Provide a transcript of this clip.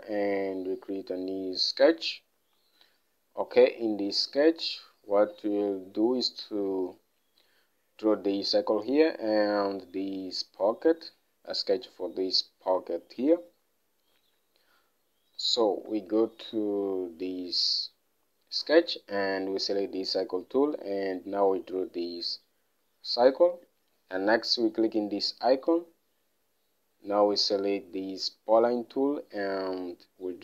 and we create a new sketch. Okay, in this sketch what we'll do is to draw the circle here and this pocket, a sketch for this pocket here. So we go to this sketch and we select the circle tool, and now we draw this circle, and next we click in this icon. Now we select this polyline tool and we